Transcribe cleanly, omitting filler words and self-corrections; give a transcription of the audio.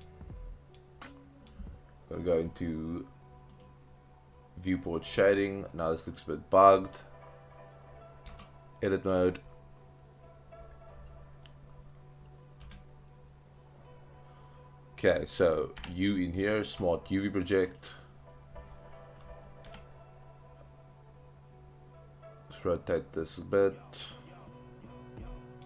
Gonna go into viewport shading. Now this looks a bit bugged. Edit mode. Okay, so U in here, smart UV project. Let's rotate this a bit.